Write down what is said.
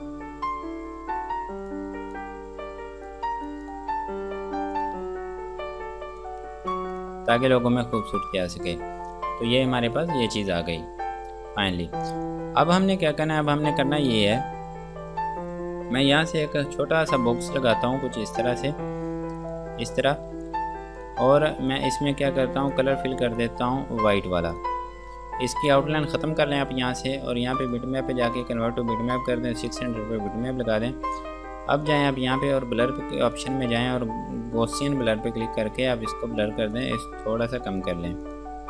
ताकि लोगों में खूबसूरती आ सके। तो ये हमारे पास ये चीज़ आ गई फाइनली। अब हमने क्या करना है, अब हमने करना ये है, मैं यहाँ से एक छोटा सा बॉक्स लगाता हूँ कुछ इस तरह से, इस तरह, और मैं इसमें क्या करता हूँ, कलर फिल कर देता हूँ वाइट वाला। इसकी आउटलाइन ख़त्म कर लें आप यहाँ से, और यहाँ पे बिटमैप पे जाके कन्वर्ट टू बिटमैप कर दें, 600 पे बिटमैप लगा दें। अब जाएं आप यहाँ पे और ब्लर के ऑप्शन में जाएं और गॉसियन ब्लर पे क्लिक करके आप इसको ब्लर कर दें, थोड़ा सा कम कर लें।